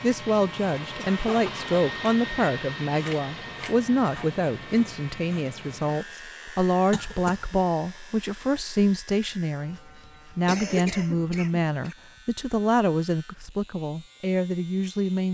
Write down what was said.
This well judged and polite stroke on the part of Magua was not without instantaneous results. A large black ball, which at first seemed stationary, now began to move in a manner that to the latter was inexplicable. The air that had usually maintained